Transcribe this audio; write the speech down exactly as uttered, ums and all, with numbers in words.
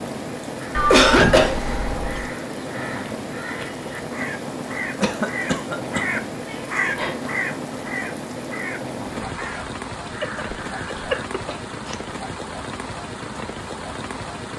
(no speech)